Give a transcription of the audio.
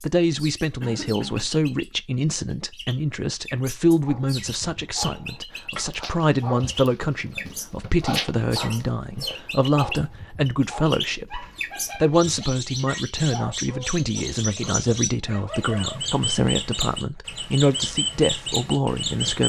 The days we spent on these hills were so rich in incident and interest, and were filled with moments of such excitement, of such pride in one's fellow countrymen, of pity for the hurting and dying, of laughter and good fellowship, that one supposed he might return after even 20 years and recognise every detail of the ground, commissariat department, in order to seek death or glory in a skirmish.